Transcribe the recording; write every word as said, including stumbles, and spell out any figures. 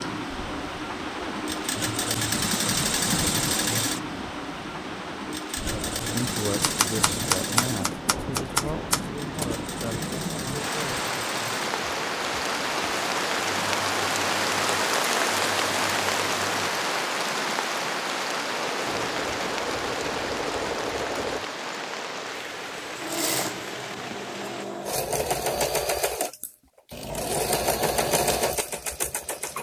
into us this right now. To the top of your heart,